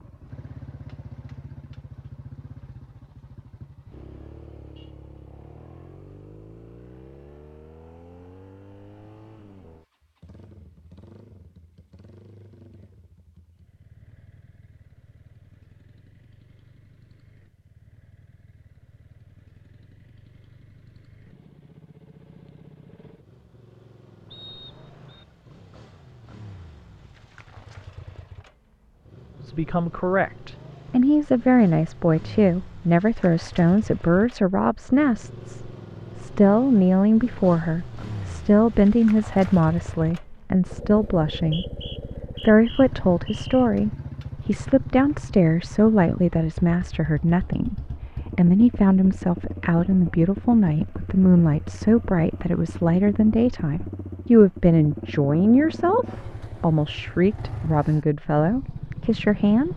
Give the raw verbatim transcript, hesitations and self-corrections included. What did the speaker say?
Become correct. And he's a very nice boy too, never throws stones at birds or robs nests. Still kneeling before her, still bending his head modestly, and still blushing, Fairyfoot told his story. He slipped downstairs so lightly that his master heard nothing, and then he found himself out in the beautiful night with the moonlight so bright that it was lighter than daytime. "You have been enjoying yourself?" almost shrieked Robin Goodfellow. "Kiss your hand?"